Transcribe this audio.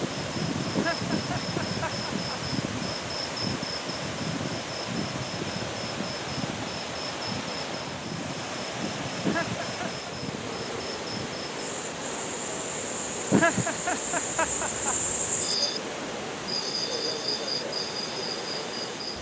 (no speech)